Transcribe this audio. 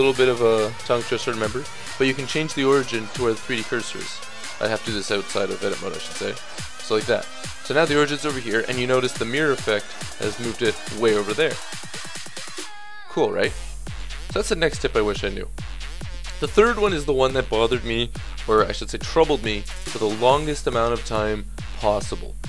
little bit of a tongue twister, remember, but you can change the origin to where the 3D cursor is. I have to do this outside of edit mode, I should say. So like that. So now the origin's over here, and you notice the mirror effect has moved it way over there. Cool, right? So that's the next tip I wish I knew. The third one is the one that bothered me, or I should say troubled me, for the longest amount of time possible.